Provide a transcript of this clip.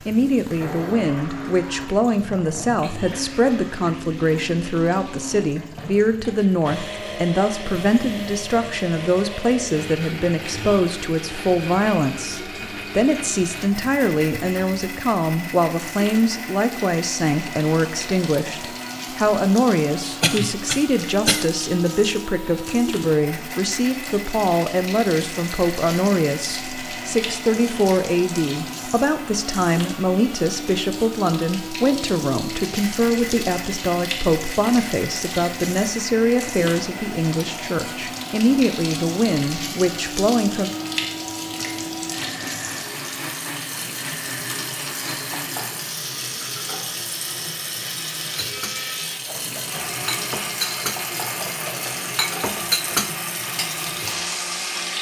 Immediately the wind, which, blowing from the south, had spread the conflagration throughout the city, veered to the north, and thus prevented the destruction of those places that had been exposed to its full violence. Then it ceased entirely, and there was a calm, while the flames likewise sank and were extinguished. How Honorius, who succeeded Justus in the bishopric of Canterbury, received the pall and letters from Pope Honorius, 634 AD. About this time, Mellitus, Bishop of London, went to Rome to confer with the apostolic Pope Boniface about the necessary affairs of the English Church. Immediately the wind, which, blowing from